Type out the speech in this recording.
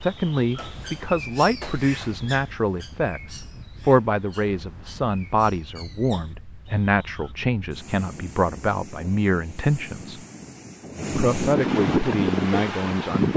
Secondly, because light produces natural effects, for by the rays of the sun bodies are warmed, and natural changes cannot be brought about by mere intentions. Prophetically pitying Magdalen's